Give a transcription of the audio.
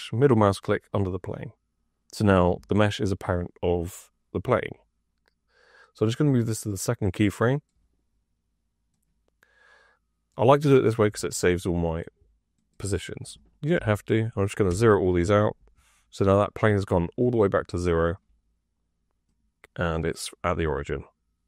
middle mouse click under the plane. So now the mesh is a parent of the plane. So I'm just going to move this to the second keyframe. I like to do it this way because it saves all my positions. You don't have to. I'm just going to zero all these out. So now that plane has gone all the way back to 0. And it's at the origin.